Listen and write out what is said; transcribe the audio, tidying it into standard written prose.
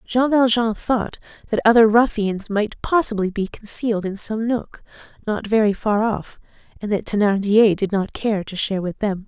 Jean Valjean thought that other ruffians might possibly be concealed in some nook, not very far off, and that Thénardier did not care to share with them.